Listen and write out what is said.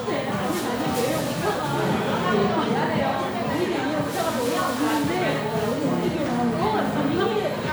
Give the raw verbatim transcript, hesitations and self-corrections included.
(no speech)